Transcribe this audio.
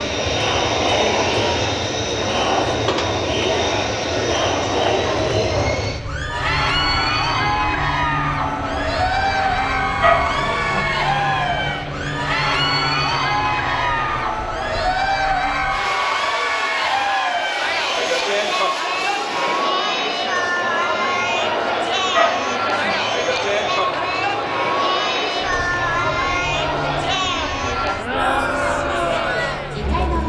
(no speech)